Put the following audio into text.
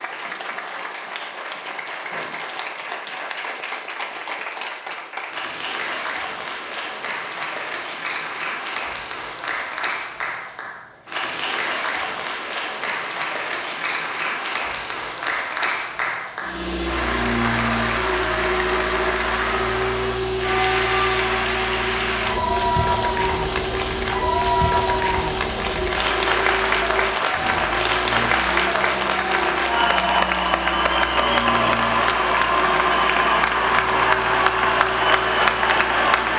(no speech)